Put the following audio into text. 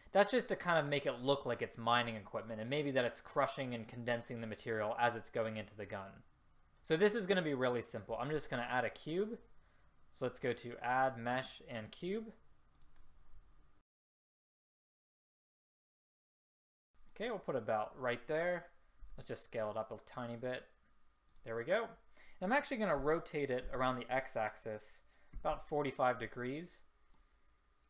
That's just to kind of make it look like it's mining equipment, and maybe that it's crushing and condensing the material as it's going into the gun. So this is going to be really simple. I'm just going to add a cube. So let's go to Add, Mesh, and Cube. Okay, we'll put about right there. Let's just scale it up a tiny bit. There we go. And I'm actually going to rotate it around the x-axis about 45 degrees.